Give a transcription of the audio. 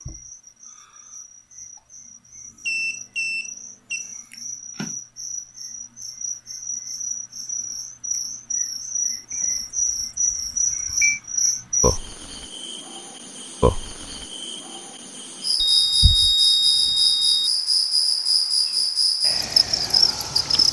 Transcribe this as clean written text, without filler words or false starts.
(no speech)